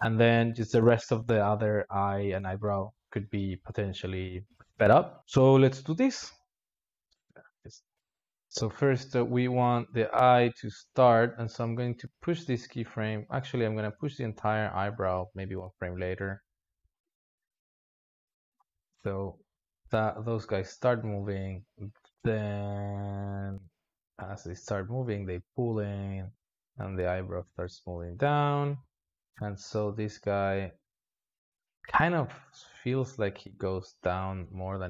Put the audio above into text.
And then just the rest of the other eye and eyebrow could be potentially sped up. So let's do this. So first we want the eye to start, and so I'm going to push this keyframe. Actually, I'm going to push the entire eyebrow maybe one frame later. So that those guys start moving, then as they start moving, they pull in, and the eyebrow starts moving down. And so this guy kind of feels like he goes down more than